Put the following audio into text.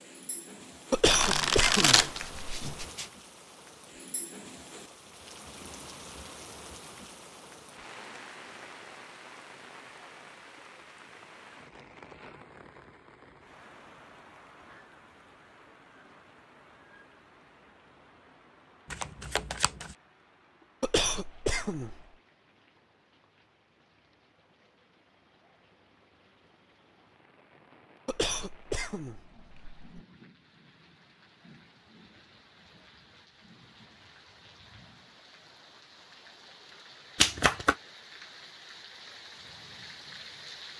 (no speech)